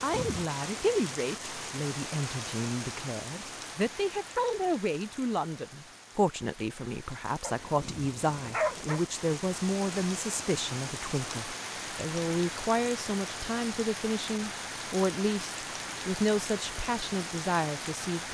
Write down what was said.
I'm glad at any rate, Lady Enterdean declared, that they have found their way to London. Fortunately for me, perhaps, I caught Eve's eye, in which there was more than the suspicion of a twinkle. It will require so much time to the finishing, or at least with no such passionate desire to see it